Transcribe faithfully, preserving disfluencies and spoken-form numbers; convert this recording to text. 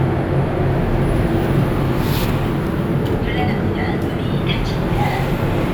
(no speech)